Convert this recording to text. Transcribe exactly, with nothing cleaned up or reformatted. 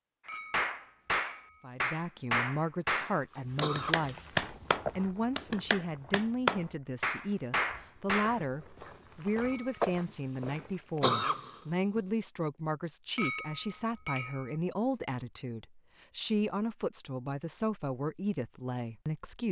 Vacuum in Margaret's heart and mode of life, and once when she had dimly hinted this to Edith, the latter, wearied with dancing the night before, languidly stroked Margaret's cheek as she sat by her in the old attitude, she on a footstool by the sofa where Edith lay. An excuse